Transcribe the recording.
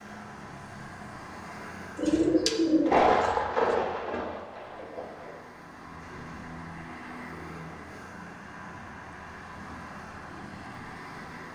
(no speech)